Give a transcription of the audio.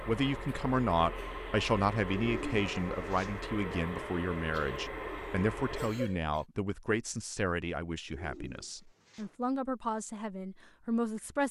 Whether you can come or not, I shall not have any occasion of writing to you again before your marriage, and therefore tell you now that with great sincerity I wish you happiness. And flung up her paws to heaven, her most expressive